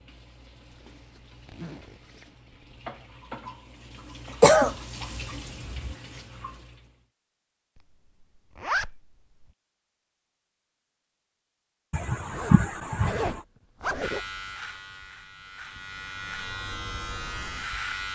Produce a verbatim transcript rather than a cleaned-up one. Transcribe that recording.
(no speech)